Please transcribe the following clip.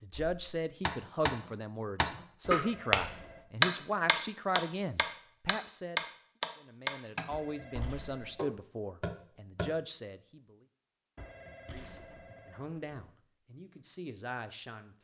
The judge said he could hug him for them words, so he cried, and his wife, she cried again. Pap said he'd been a man that had always been misunderstood before, and the judge said he believed he was greasy and hung down, and you could see his eyes shining